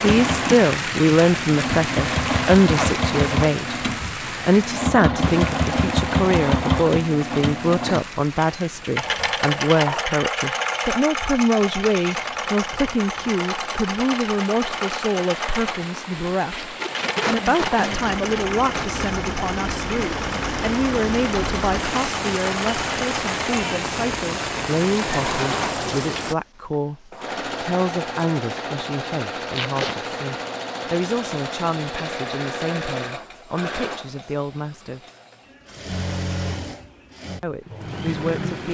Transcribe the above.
He is still, we learn from the preface, under 6 years of age, and it is sad to think of the future career of a boy who is being brought up on bad history and worse poetry. But no Primrose Way, nor clicking cue could woo the remorseful soul of Perkins the bereft. And about that time a little luck descended upon us three, and we were enabled to buy costlier and less wholesome food than ciphers. Flaming pottery, with its black core, tells of anger's flushing face and heart at sea. There is also a charming passage in the same poem on the pictures of the old master, poet, whose works appear